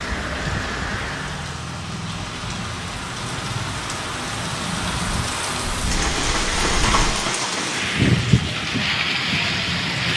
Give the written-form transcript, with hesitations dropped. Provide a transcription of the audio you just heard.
(no speech)